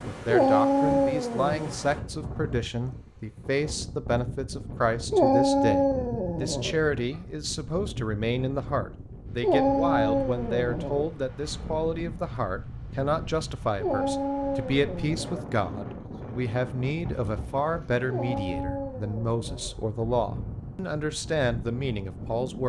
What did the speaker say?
With their doctrine, these lying sects of perdition deface the benefits of Christ to this day. This charity is supposed to remain in the heart. They get wild when they are told that this quality of the heart cannot justify a person. To be at peace with God, we have need of a far better mediator than Moses or the law. Understand the meaning of Paul's words.